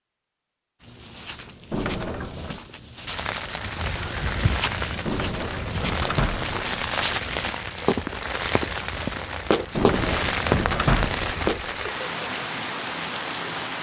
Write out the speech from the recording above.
(no speech)